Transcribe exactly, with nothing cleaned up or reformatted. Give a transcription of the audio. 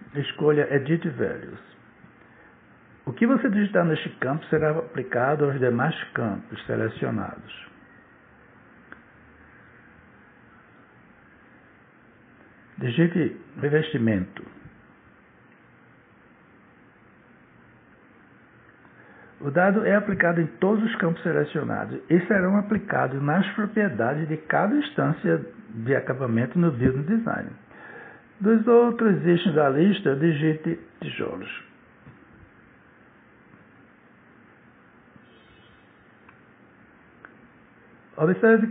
A escolha Edit Values. O que você digitar neste campo será aplicado aos demais campos selecionados. Digite revestimento. O dado é aplicado em todos os campos selecionados e serão aplicados nas propriedades de cada instância de acabamento no Building Design. Dos outros itens da lista, digite tijolos. Observe